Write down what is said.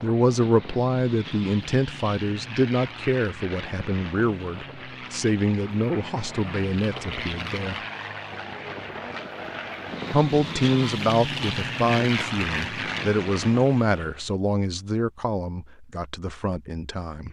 There was a reply that the intent fighters did not care for what happened rearward, saving that no hostile bayonets appeared there. Humboldt teams about with a fine feeling that it was no matter so long as their column got to the front in time.